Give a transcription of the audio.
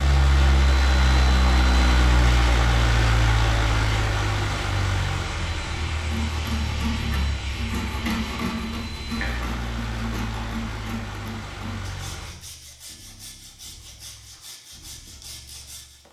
(no speech)